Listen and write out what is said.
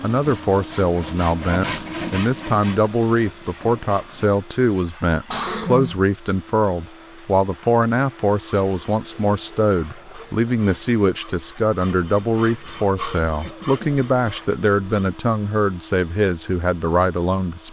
Another foresail was now bent, and this time double reefed. The foretopsail too was bent, close reefed and furled, while the fore and aft foresail was once more stowed, leaving the Sea Witch to scud under double-reefed foresail, looking abashed that there had been a tongue heard save his who had the right alone to speak.